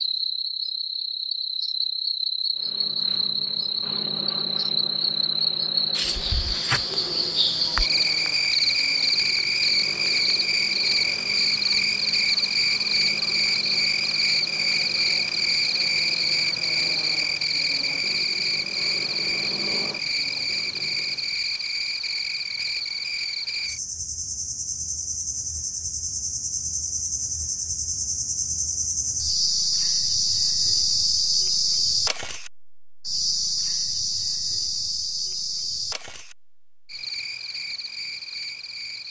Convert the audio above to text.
(no speech)